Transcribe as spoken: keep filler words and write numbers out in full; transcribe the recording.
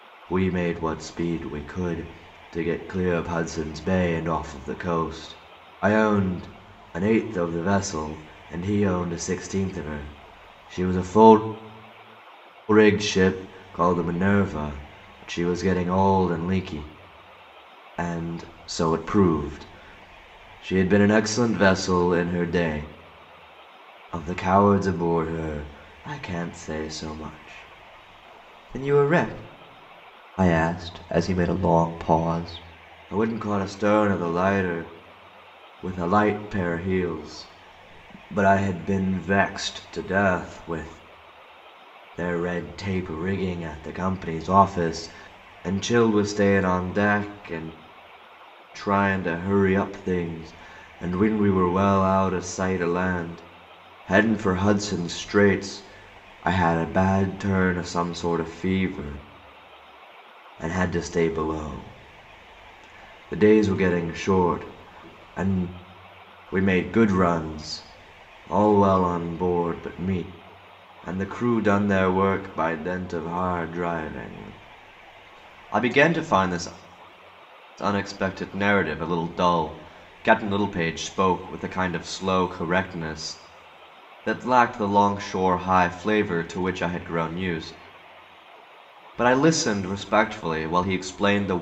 We made what speed we could to get clear of Hudson's Bay and off of the coast. I owned an eighth of the vessel, and he owned a sixteenth of her. She was a full-rigged ship called the Minerva, but she was getting old and leaky, and so it proved. She had been an excellent vessel in her day. Of the cowards aboard her, I can't say so much. Then you were wrecked? I asked, as he made a long pause. I wouldn't caught astern of the lighter with a light pair of heels, but I had been vexed to death with their red tape rigging at the company's office, and chilled with staying on deck and trying to hurry up things, and when we were well out of sight of land, heading for Hudson's Straits, I had a bad turn of some sort of fever and had to stay below. The days were getting short, and we made good runs, all well on board but me, and the crew done their work by dint of hard driving. I began to find this unexpected narrative a little dull. Captain Littlepage spoke with a kind of slow correctness that lacked the longshore high flavor to which I had grown used. But I listened respectfully while he explained the